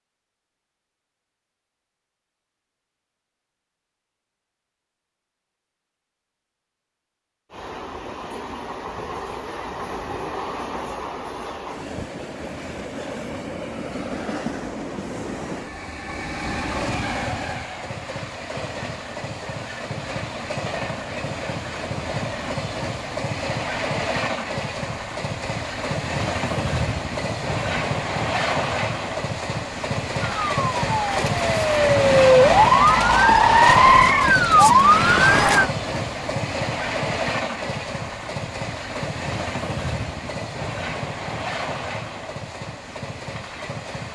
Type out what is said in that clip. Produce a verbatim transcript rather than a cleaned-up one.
(no speech)